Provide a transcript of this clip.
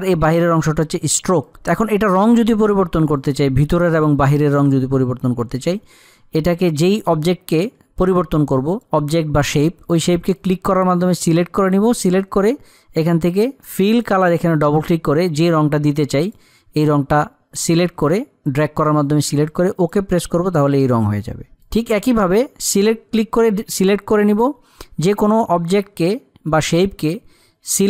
এই বাহিরের অংশটা হচ্ছে স্ট্রোক। এখন এটা রং যদি পরিবর্তন করতে চাই, ভিতরের এবং বাহিরের রং যদি পরিবর্তন করতে চাই, এটাকে যেই অবজেক্টকে পরিবর্তন করব, অবজেক্ট বা শেপ, ওই শেপকে ক্লিক করার মাধ্যমে সিলেক্ট করে নিব। সিলেক্ট করে এখান থেকে ফিল কালার এখানে ডবল ক্লিক করে যে রংটা দিতে চাই এই রংটা সিলেক্ট করে ড্র্যাগ করার মাধ্যমে সিলেক্ট করে ওকে প্রেস করব, তাহলে এই রং হয়ে যাবে। ঠিক একইভাবে ক্লিক করে সিলেক্ট করে নিব, যে কোনো অবজেক্টকে বা শেপকে